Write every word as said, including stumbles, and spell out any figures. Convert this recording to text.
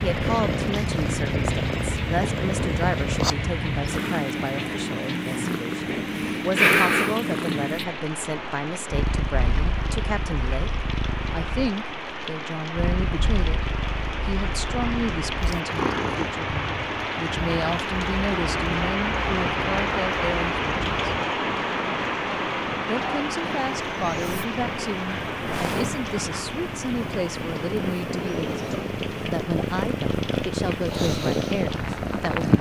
He had called to mention the circumstance, lest Mister Driver should be taken by surprise by official investigation. Was it possible that the letter had been sent by mistake to Brandon, to Captain Blake? I think, though John rarely betrayed it, he had strongly this presentiment of future harm, which may often be noticed in men who have carved out their own fortunes. Don't come so fast, Father will be back soon. And isn't this a sweet sunny place for a little maid to be waiting? That when I die, it shall go to his right heirs. That will be